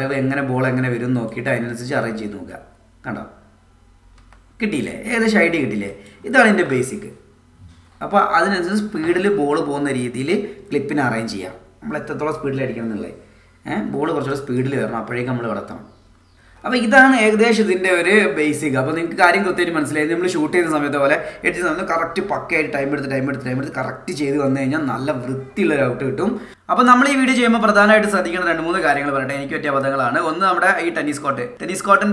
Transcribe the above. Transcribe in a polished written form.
എങ്ങനെ ബോൾ എങ്ങനെ വരും നോക്കിയിട്ട് അതിനനുസരിച്ച് അറേഞ്ച് ചെയ്ത് നോക്കുക. കണ്ടോ, കിട്ടിയില്ലേ? ഏകദേശം ഐഡിയ കിട്ടിയില്ലേ? ഇതാണ് എൻ്റെ ബേസിക്. അപ്പോൾ അതിനനുസരിച്ച് സ്പീഡിൽ ബോൾ പോകുന്ന രീതിയിൽ ക്ലിപ്പിനെ അറേഞ്ച് ചെയ്യാം. നമ്മൾ എത്രത്തോളം സ്പീഡിൽ അടിക്കണം എന്നുള്ളത്, ബോൾ കുറച്ചുകൂടെ സ്പീഡിൽ വരണം, അപ്പോഴേക്കും നമ്മൾ വളർത്തണം. അപ്പോൾ ഇതാണ് ഏകദേശം ഇതിൻ്റെ ഒരു ബേസിക്. അപ്പോൾ നിങ്ങൾക്ക് കാര്യം കൃത്യമായിട്ട് മനസ്സിലായി. നമ്മൾ ഷൂട്ട് ചെയ്യുന്ന സമയത്ത് പോലെ എഡിറ്റ് സമയത്ത് കറക്റ്റ് പക്കയായിട്ട് ടൈം എടുത്ത് കറക്റ്റ് ചെയ്ത് വന്നു കഴിഞ്ഞാൽ നല്ല വൃത്തിയുള്ളൊരു ഔട്ട് കിട്ടും. അപ്പോൾ നമ്മൾ ഈ വീഡിയോ ചെയ്യുമ്പോൾ പ്രധാനമായിട്ട് ശ്രദ്ധിക്കുന്ന 2-3 കാര്യങ്ങൾ പറയട്ടെ. എനിക്ക് പറ്റിയ അബദ്ധങ്ങളാണ്. ഒന്ന്, നമ്മുടെ ഈ ടെന്നീസ് കോർട്ടിൻ്റെ